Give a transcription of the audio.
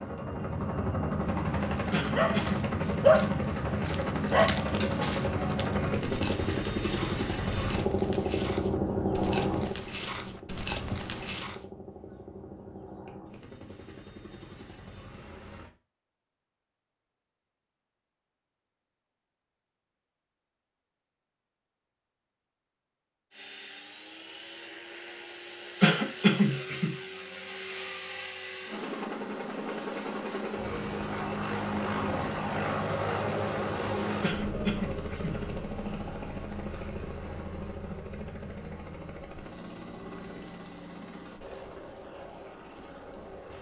(no speech)